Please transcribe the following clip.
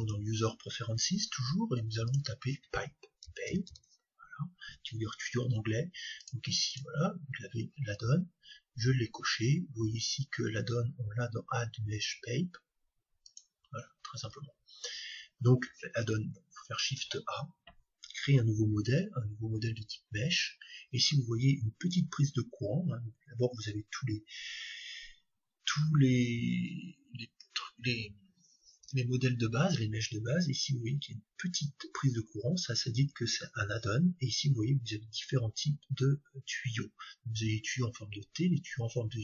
dans User Preferences toujours, et nous allons taper pipe, pay, voilà, toujours en anglais. Donc ici, voilà, vous avez l'add-on, je l'ai coché, vous voyez ici que l'add-on, on l'a dans Add Mesh Pipe, voilà, très simplement. Donc l'add-on, il faut faire Shift A, créer un nouveau modèle de type Mesh, et ici vous voyez une petite prise de courant, hein. D'abord vous avez tous les modèles de base, les mèches de base. Ici vous voyez qu'il y a une petite prise de courant, ça dit que c'est un add-on, et ici vous voyez que vous avez différents types de tuyaux. Vous avez les tuyaux en forme de T, les tuyaux en forme de